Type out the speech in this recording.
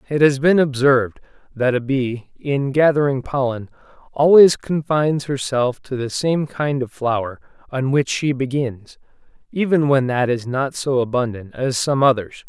It has been observed that a bee, in gathering pollen, always confines herself to the same kind of flower on which she begins, even when that is not so abundant as some others.